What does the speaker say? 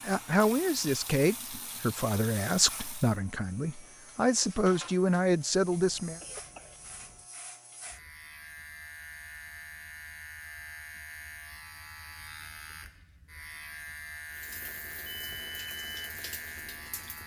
"How is this, Kate?" her father asked, not unkindly. "I supposed you and I had settled this matter."